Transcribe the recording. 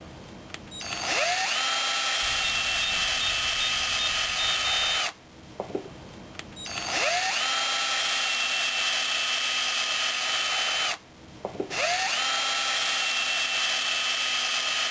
(no speech)